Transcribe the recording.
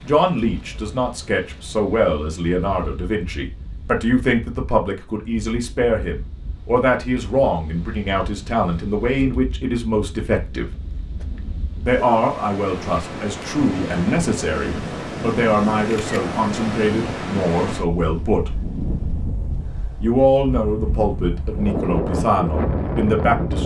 John Leech does not sketch so well as Leonardo da Vinci, but do you think that the public could easily spare him, or that he is wrong in bringing out his talent in the way in which it is most effective? They are, I well trust, as true and necessary, but they are neither so concentrated nor so well put. You all know the pulpit of Niccolo Pisano in the Baptist